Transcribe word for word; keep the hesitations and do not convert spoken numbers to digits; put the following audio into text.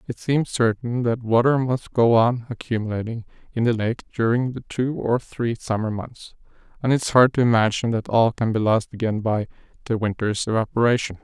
It seems certain that water must go on accumulating in the lake during the two or three summer months, and it's hard to imagine that all can be lost again by the winter's evaporation.